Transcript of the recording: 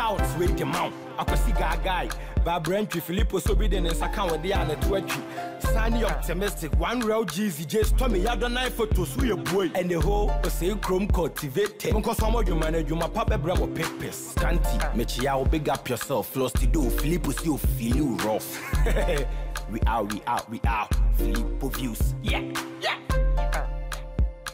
out with the mount. Akosiga guy, Babrentry, Filippo Sobidens account with the other 20. Sunny optimistic, one real Jeezy, just told me you had a knife for to sue your boy. And the whole was say chrome cultivated. Because some of you manage you, my papa bravo papers. Scanty, Mechia, big up yourself, lost to do, Filippo still feel you rough. We are, Filippo views, yeah.